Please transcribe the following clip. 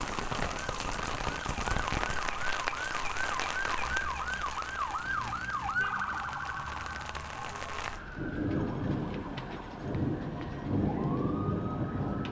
(no speech)